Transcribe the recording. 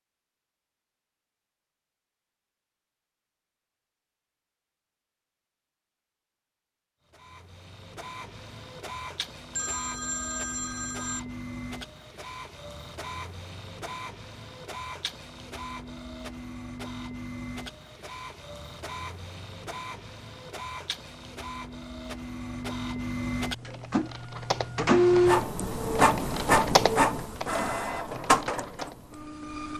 (no speech)